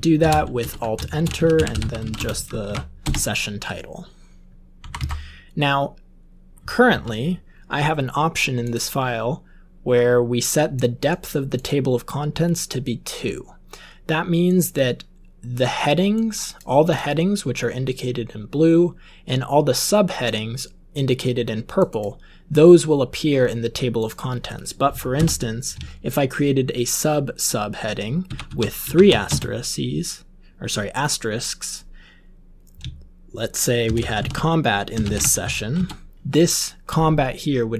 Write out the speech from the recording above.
do that with Alt-Enter and then just the session title. Now, currently, I have an option in this file where we set the depth of the table of contents to be 2. That means that the headings, all the headings which are indicated in blue, and all the subheadings indicated in purple, those will appear in the table of contents. But for instance, if I created a subheading with 3 asterisks, let's say we had combat in this session, this combat here would